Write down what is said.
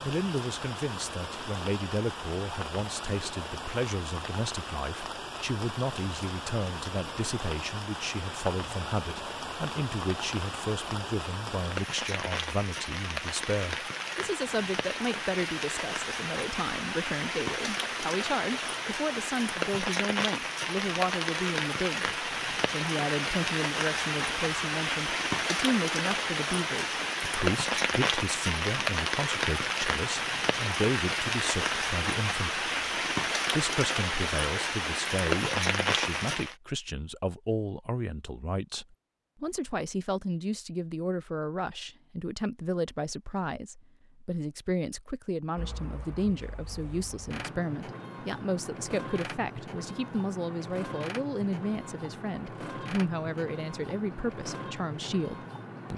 Belinda was convinced that when Lady Delacour had once tasted the pleasures of domestic life, she would not easily return to that dissipation which she had followed from habit, and into which she had first been driven by a mixture of vanity and despair. This is a subject that might better be discussed at another time, returned Hayward. How we charge? Before the sun could go his own length, little water will be in the dig. Then he added, pointing in the direction of the place he mentioned, the team was enough for the beavers. The priest dipped his finger in the consecrated chalice and gave it to be sucked by the infant. This custom prevails to this day among the schismatic Christians of all Oriental rites. Once or twice he felt induced to give the order for a rush, and to attempt the village by surprise, but his experience quickly admonished him of the danger of so useless an experiment. The utmost that the scout could effect was to keep the muzzle of his rifle a little in advance of his friend, to whom, however, it answered every purpose of a charmed shield.